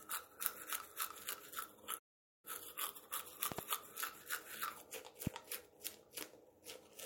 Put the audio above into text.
(no speech)